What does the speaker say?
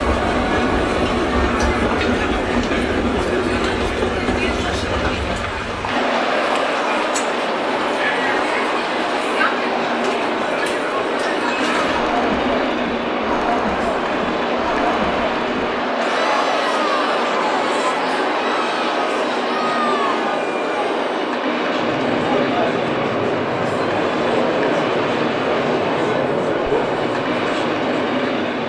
(no speech)